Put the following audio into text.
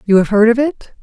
You have heard of it?